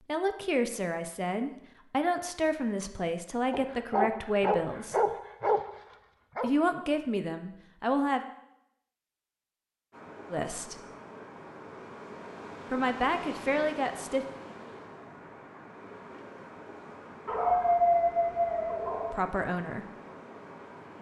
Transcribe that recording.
Now look here, sir, I said. I don't stir from this place till I get the correct way bills. If you won't give me them, I will have a list. For my back had fairly got stiff. Proper owner.